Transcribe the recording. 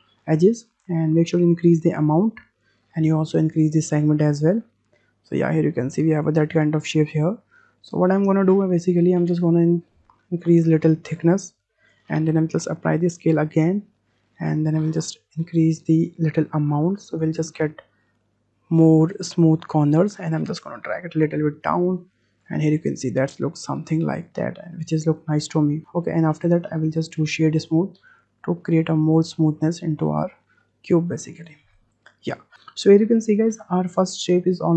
edges, and make sure to increase the amount, and you also increase the segment as well. So yeah, here you can see we have that kind of shape here. So what I'm gonna do, basically I'm just gonna increase little thickness, and then I'm just apply the scale again, and then I will just increase the little amount, so we'll just get more smooth corners, and I'm just gonna drag it a little bit down, and here you can see that looks something like that, and which is look nice to me. Okay, and after that I will just do shade smooth to create a more smoothness into our cube basically. Yeah, so here you can see guys, our first shape is on